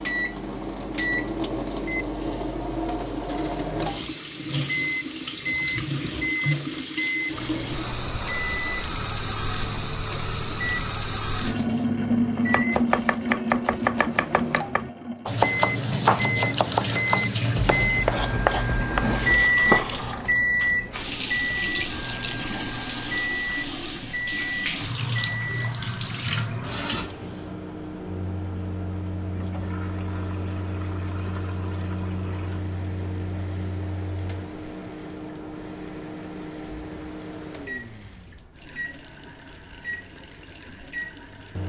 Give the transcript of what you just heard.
(no speech)